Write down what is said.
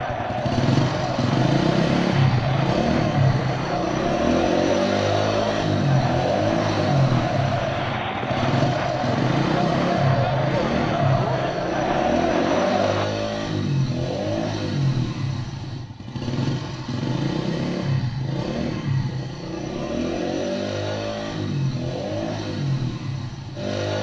(no speech)